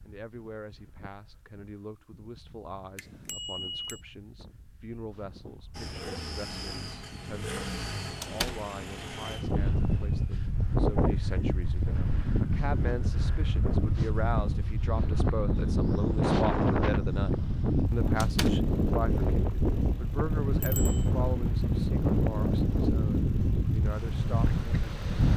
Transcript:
and everywhere as he passed, Kennedy looked with wistful eyes upon inscriptions, funeral vessels, pictures, vestments, utensils, all lying as pious hands had placed them so many centuries ago. A cabman's suspicions would be aroused if he dropped us both at some lonely spot in the dead of the night. The passage bifurcated, but Berger was evidently following some secret marks of his own. He neither stopped nor